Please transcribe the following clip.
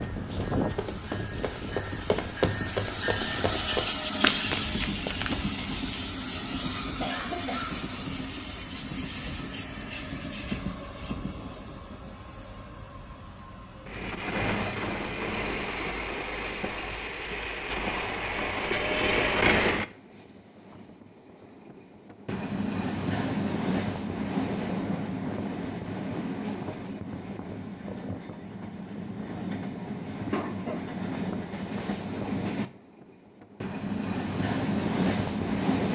(no speech)